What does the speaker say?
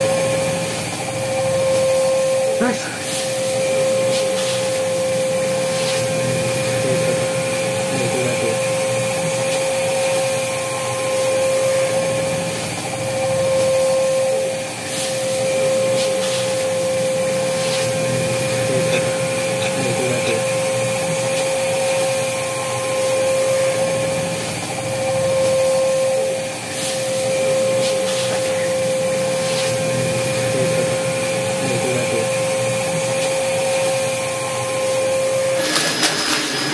Nice.